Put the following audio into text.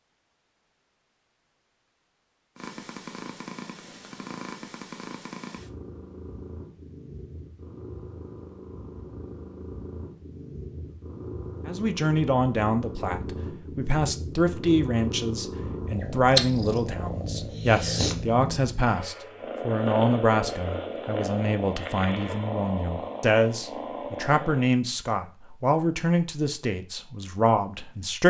As we journeyed on down the Platte, we passed thrifty ranches and thriving little towns. Yes, the ox has passed, for in all Nebraska, I was unable to find even one yoke. Des, a trapper named Scott, while returning to the States, was robbed and stripped